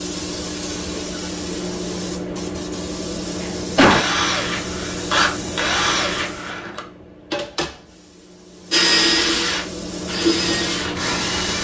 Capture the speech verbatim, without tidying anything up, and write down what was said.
(no speech)